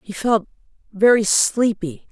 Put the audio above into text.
He felt very sleepy.